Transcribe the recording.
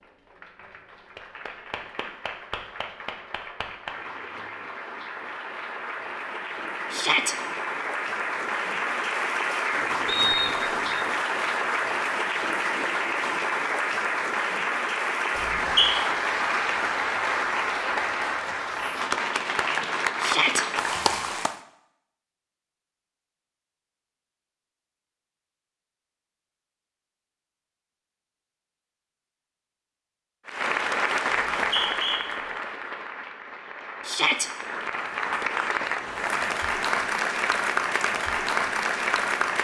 Shit! Shit!